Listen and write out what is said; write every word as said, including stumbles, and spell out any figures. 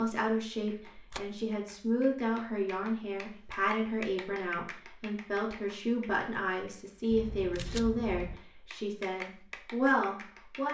almost out of shape, and she had smoothed out her yarn hair, patted her apron out, and felt her shoe button eyes to see if they were still there. She said, "Well, what